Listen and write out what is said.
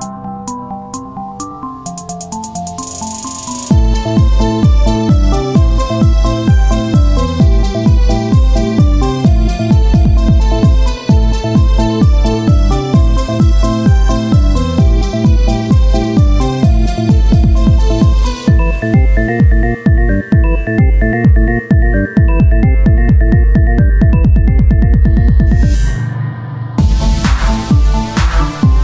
(no speech)